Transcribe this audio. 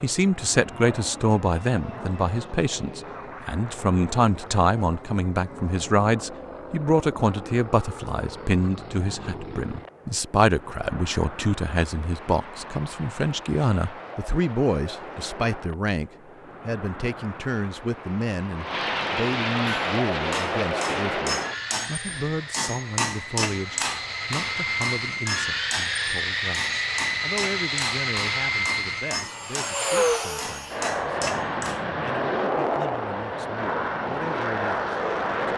He seemed to set greater store by them than by his patients, and from time to time, on coming back from his rides, he brought a quantity of butterflies pinned to his hat brim. The spider crab which your tutor has in his box comes from French Guiana. The three boys, despite their rank, had been taking turns with the men, and they leaned wearily against the earthwork. Not a bird's song under the foliage, not the hum of an insect in the tall grass. Although everything generally happens for the best, there's a slip sometimes. And I want to be in on the next move, whatever it is.